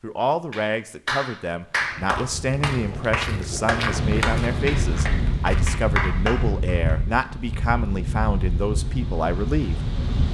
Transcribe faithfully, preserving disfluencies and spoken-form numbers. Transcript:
through all the rags that covered them, notwithstanding the impression the sun has made on their faces, I discovered a noble air not to be commonly found in those people I relieve.